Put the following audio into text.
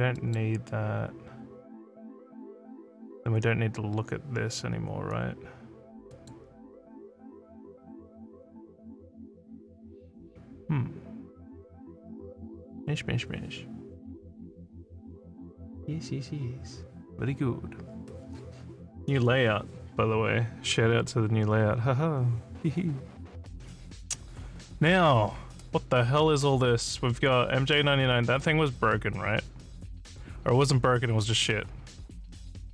Don't need that. Then we don't need to look at this anymore, right? Mish. Yes. Very good. New layout, by the way. Shout out to the new layout. Haha. Now, what the hell is all this? We've got MJ99. That thing was broken, right? Or it wasn't broken, it was just shit.